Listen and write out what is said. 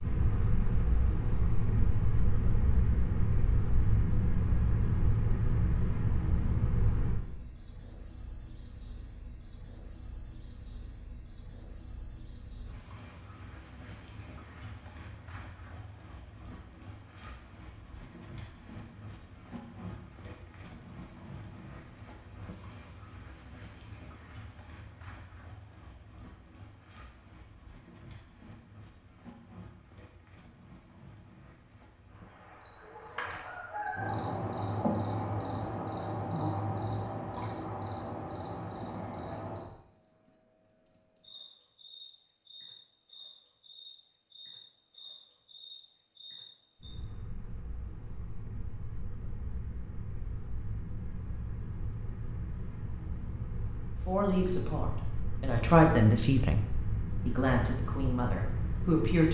4 leagues apart, and I tried them this evening." He glanced at the Queen Mother, who appeared